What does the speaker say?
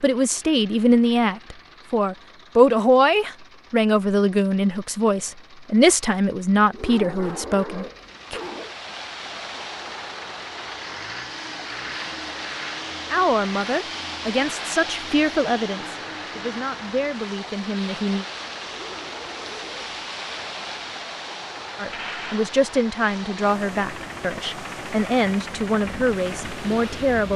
but it was stayed even in the act, for "Boat ahoy!" rang over the lagoon in Hook's voice, and this time it was not Peter who had spoken. Our mother, against such fearful evidence, it was not their belief in him that he and was just in time to draw her back, and end to one of her race more terrible